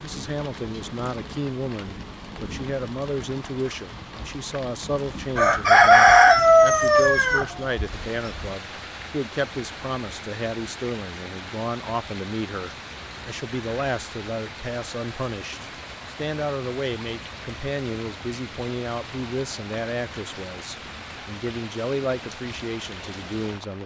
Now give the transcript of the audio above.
Mrs. Hamilton was not a keen woman, but she had a mother's intuition, and she saw a subtle change in her daughter. After Joe's first night at the Banner Club, he had kept his promise to Hattie Sterling and had gone often to meet her. I shall be the last to let it pass unpunished. Stand out of the way, mate. Companion was busy pointing out who this and that actress was, and giving jelly-like appreciation to the doings on the